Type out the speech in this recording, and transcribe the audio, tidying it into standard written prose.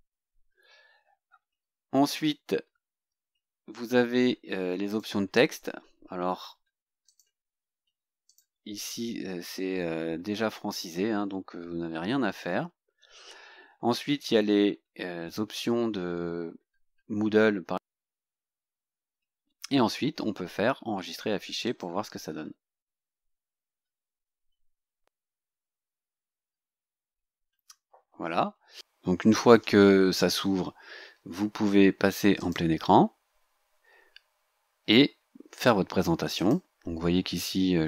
Ensuite, vous avez les options de texte. Alors, ici, c'est déjà francisé, hein, donc vous n'avez rien à faire. Ensuite, il y a les options de Moodle. Et ensuite, on peut faire enregistrer, afficher pour voir ce que ça donne. Voilà. Donc une fois que ça s'ouvre, vous pouvez passer en plein écran et faire votre présentation. Donc vous voyez qu'ici,